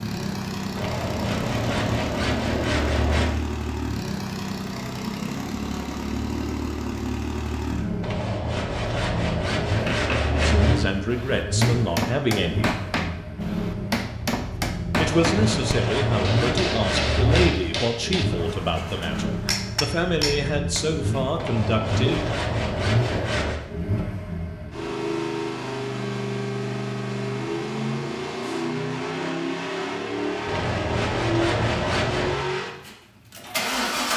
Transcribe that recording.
And regrets for not having any. It was necessary, however, to ask the lady what she thought about the matter. The family had so far conducted